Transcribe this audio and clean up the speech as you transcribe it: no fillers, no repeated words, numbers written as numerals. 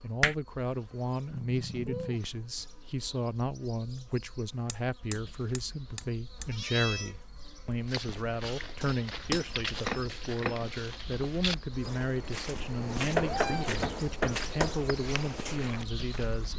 In all the crowd of wan, emaciated faces, he saw not one which was not happier for his sympathy and charity. Mrs. Rattle, turning fiercely to the first-floor lodger, that a woman could be married to such an unmanly creature, which can tamper with a woman's feelings as he does,